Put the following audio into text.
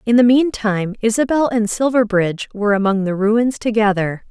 In the meantime, Isabel and Silverbridge were among the ruins together.